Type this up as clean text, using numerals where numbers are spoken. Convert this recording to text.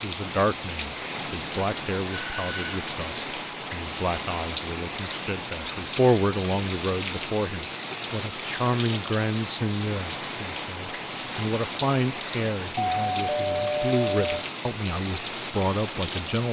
He was a dark man. His black hair was powdered with dust, and his black eyes were looking steadfastly forward along the road before him. "What a charming grand seigneur," he said, "and what a fine air he had with his blue ribbon. Help me, I was brought up like a gentleman.